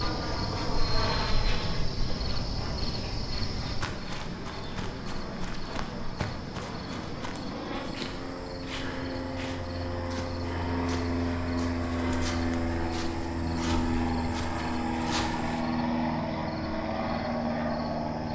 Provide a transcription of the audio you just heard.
(no speech)